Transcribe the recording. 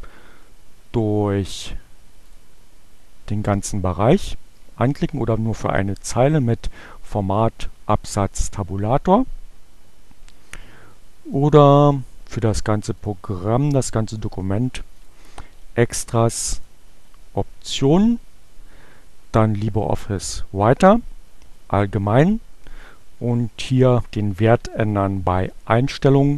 durch den ganzen Bereich anklicken oder nur für eine Zeile mit Format Absatz Tabulator oder für das ganze Programm, das ganze Dokument Extras Optionen, dann LibreOffice Writer allgemein und hier den Wert ändern bei Einstellungen